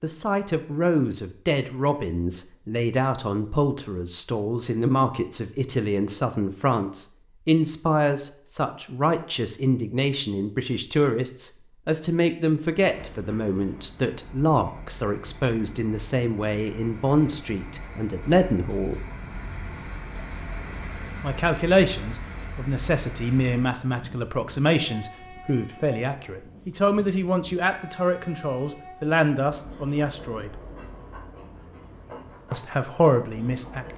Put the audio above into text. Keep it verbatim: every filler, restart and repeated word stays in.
The sight of rows of dead robins laid out on poulterers' stalls in the markets of Italy and southern France inspires such righteous indignation in British tourists as to make them forget for the moment that larks are exposed in the same way in Bond Street and at Leadenhall. My calculations, of necessity mere mathematical approximations, proved fairly accurate. He told me that he wants you at the turret controls to land us on the asteroid. Must have horribly misacted.